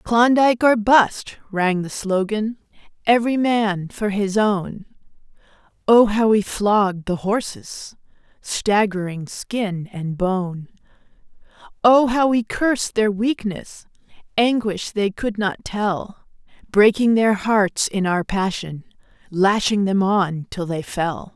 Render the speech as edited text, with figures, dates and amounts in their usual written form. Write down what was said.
"Klondike or bust," rang the slogan, "every man for his own." Oh, how he flogged the horses, staggering skin and bone. Oh, how he cursed their weakness, anguish they could not tell, breaking their hearts in our passion, lashing them on till they fell.